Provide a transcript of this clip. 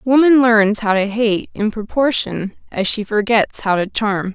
Woman learns how to hate in proportion as she forgets how to charm.